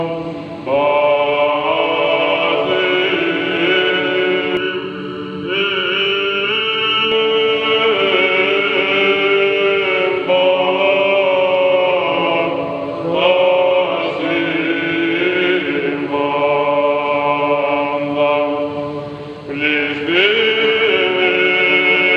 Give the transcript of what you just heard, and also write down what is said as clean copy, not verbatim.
(no speech)